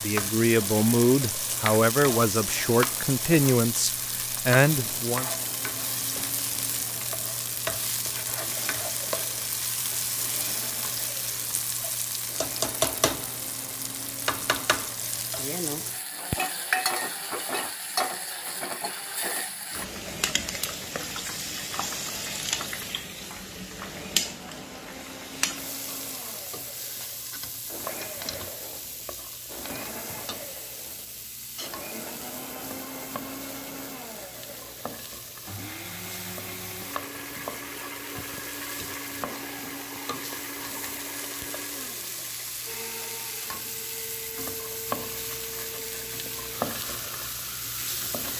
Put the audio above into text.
The agreeable mood, however, was of short continuance, and once